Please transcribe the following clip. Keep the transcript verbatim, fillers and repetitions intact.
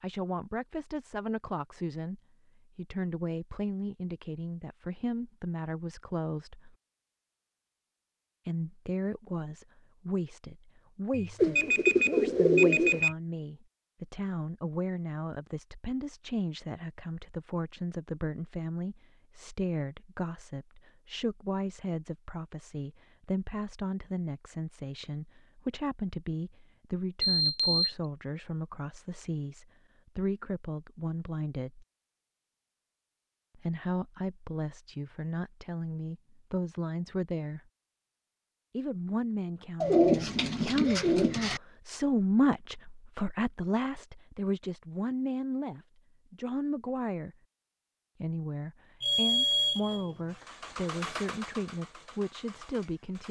I shall want breakfast at seven o'clock, Susan." He turned away, plainly indicating that for him the matter was closed. And there it was, wasted, wasted, worse than wasted on me. The town, aware now of the stupendous change that had come to the fortunes of the Burton family, stared, gossiped, shook wise heads of prophecy, then passed on to the next sensation, which happened to be the return of four soldiers from across the seas, three crippled, one blinded. And how I blessed you for not telling me those lines were there. Even one man counted there, counted oh, so much, for at the last there was just one man left, John Maguire, anywhere, and, moreover, there was certain treatment which should still be continued.